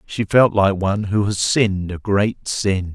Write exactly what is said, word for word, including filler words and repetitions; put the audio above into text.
She felt like one who has sinned a great sin.